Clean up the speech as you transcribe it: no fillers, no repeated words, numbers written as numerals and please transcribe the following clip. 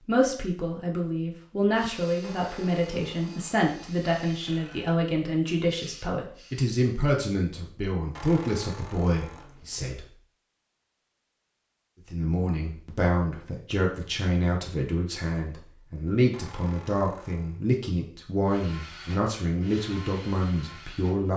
Most people, I believe, will naturally, without premeditation, assent to the definition of the elegant and judicious poet. "It is impertinent to build and thoughtless of the boy," he said. Within the morning, a bound that jerked the chain out of Edward's hand, and leaped upon the dark thing, licking it, whining, and uttering little dog moans of pure love.